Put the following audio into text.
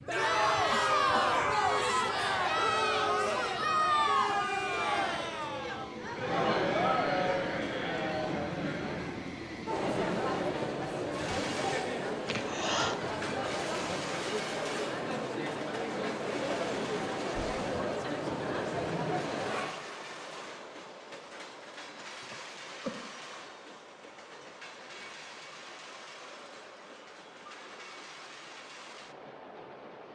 (no speech)